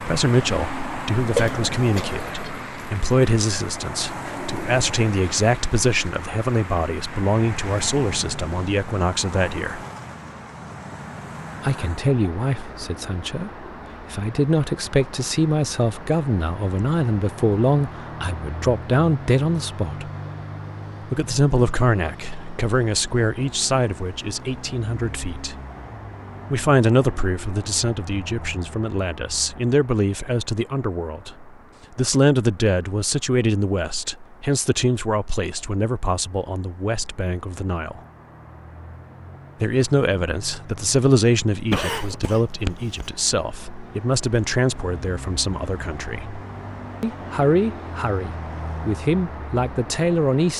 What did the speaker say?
Professor Mitchell, to whom the fact was communicated, employed his assistants to ascertain the exact position of the heavenly bodies belonging to our solar system on the equinox of that year. "I can tell you why," said Sancho. "If I did not expect to see myself governor of an island before long, I would drop down dead on the spot." Look at the Temple of Karnak, covering a square each side of which is 1,800 feet. We find another proof of the descent of the Egyptians from Atlantis in their belief as to the underworld. This land of the dead was situated in the west, hence the tombs were all placed whenever possible on the west bank of the Nile. There is no evidence that the civilization of Egypt was developed in Egypt itself. It must have been transported there from some other country. Hurry, hurry. With him, like the tailor on Easter,